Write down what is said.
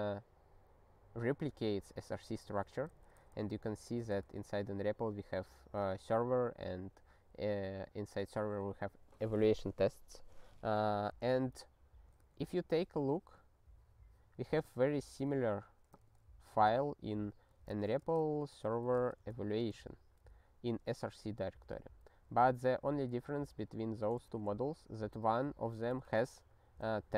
replicates SRC structure, and you can see that inside nREPL we have server, and inside server we have evaluation tests. And if you take a look, we have very similar file in nREPL server evaluation in SRC directory. But the only difference between those two models that one of them has